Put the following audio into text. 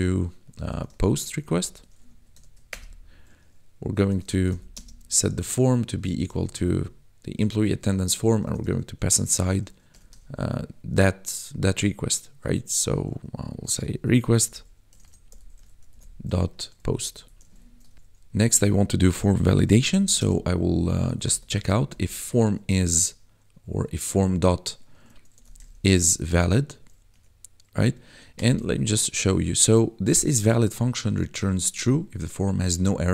post request. We're going to set the form to be equal to the employee attendance form, and we're going to pass inside that request, right? So we'll say request dot post. Next, I want to do form validation. So I will just check out if form is, or if form dot is valid, right? And let me just show you. So this is valid function returns true if the form has no error.